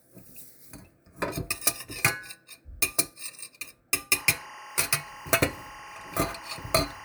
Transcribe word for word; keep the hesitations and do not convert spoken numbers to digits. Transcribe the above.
(no speech)